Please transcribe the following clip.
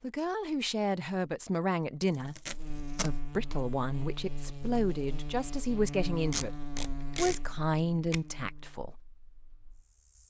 The girl who shared Herbert's meringue at dinner, a brittle one which exploded just as he was getting into it, was kind and tactful.